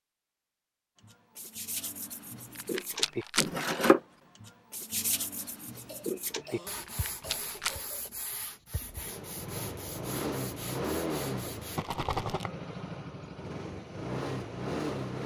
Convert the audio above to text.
(no speech)